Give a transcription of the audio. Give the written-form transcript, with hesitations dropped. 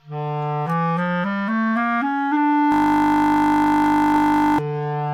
(no speech)